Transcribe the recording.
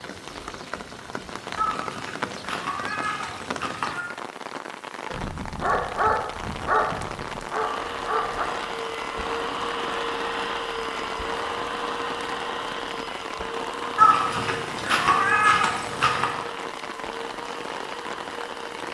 (no speech)